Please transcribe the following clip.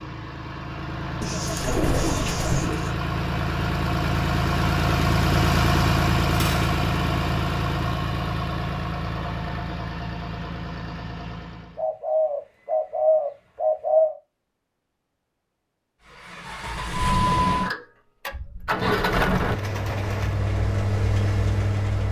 (no speech)